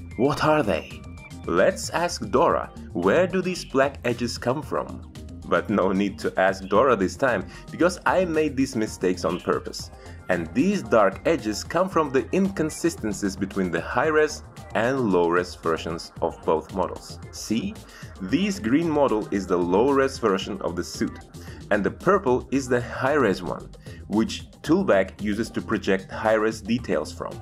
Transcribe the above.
What are they? Let's ask Dora, where do these black edges come from? But no need to ask Dora this time, because I made these mistakes on purpose. And these dark edges come from the inconsistencies between the high-res and low-res versions of both models. See? This green model is the low-res version of the suit, and the purple is the high-res one, which Toolbag uses to project high-res details from.